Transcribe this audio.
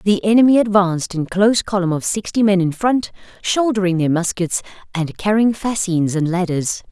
The enemy advanced in close column of 60 men in front, shouldering their muskets and carrying fascines and ladders.